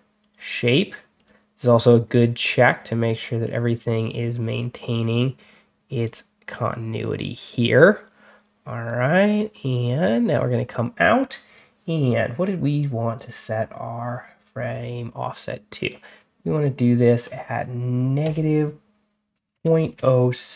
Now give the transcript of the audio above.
shape is also a good check to make sure that everything is maintaining its continuity here. All right, and now we're going to come out, and what did we want to set our frame offset to? We want to do this at -0.06.